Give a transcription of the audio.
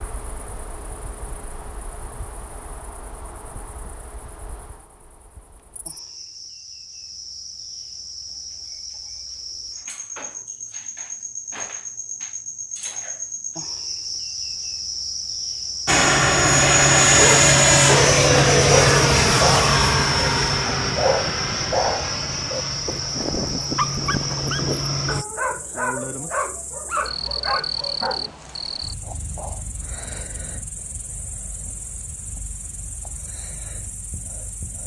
(no speech)